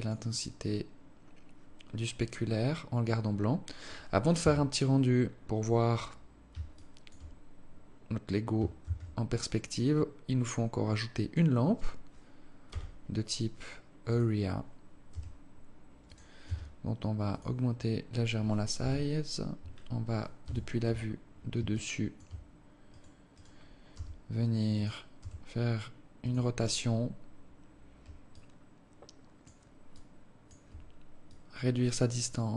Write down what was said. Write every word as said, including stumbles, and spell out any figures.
l'intensité du spéculaire en le gardant blanc. Avant de faire un petit rendu pour voir notre Lego en perspective, il nous faut encore ajouter une lampe de type Area, dont on va augmenter légèrement la size. On va, depuis la vue de dessus, venir faire une rotation, réduire sa distance.